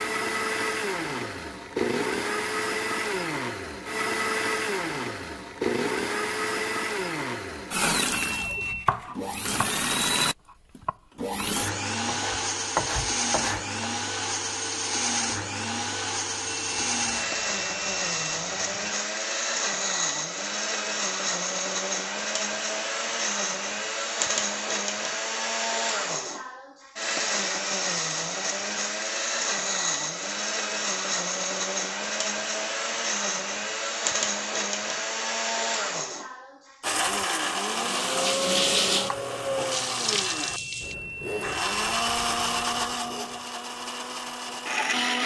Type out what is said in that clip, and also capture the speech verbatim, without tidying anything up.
(no speech)